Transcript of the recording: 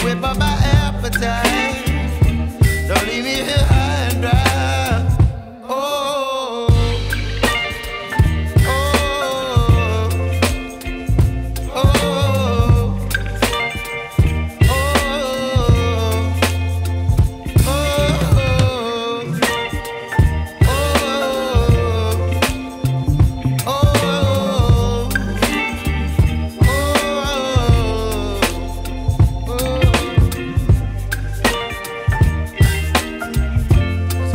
whet by my appetite. Don't leave me here high and dry. Oh, oh, oh,